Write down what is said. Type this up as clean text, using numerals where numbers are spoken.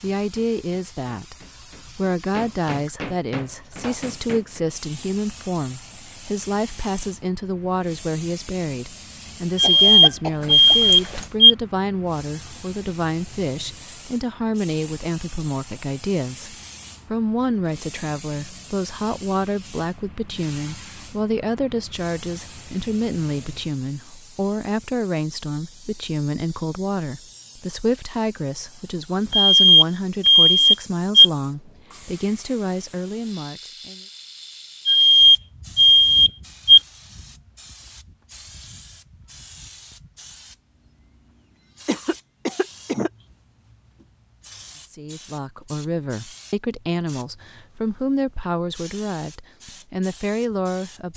The idea is that where a god dies, that is, ceases to exist in human form, his life passes into the waters where he is buried, and this again is merely a theory to bring the divine water or the divine fish into harmony with anthropomorphic ideas. From one, writes a traveler, flows hot water black with bitumen, while the other discharges intermittently bitumen, or, after a rainstorm, bitumen and cold water. The swift Tigris, which is 1,146 miles long, begins to rise early in March and sea, loch, or river, sacred animals from whom their powers were derived, and the fairy lore of